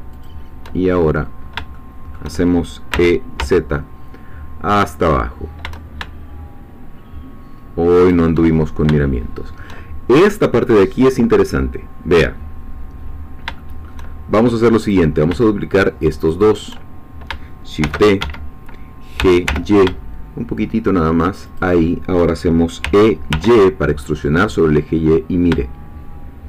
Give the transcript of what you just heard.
y ahora hacemos EZ hasta abajo. Hoy no anduvimos con miramientos. Esta parte de aquí es interesante. Vea, vamos a hacer lo siguiente, vamos a duplicar estos dos, Shift T, G, Y, un poquitito nada más, ahí. Ahora hacemos EY para extrusionar sobre el eje Y y mire,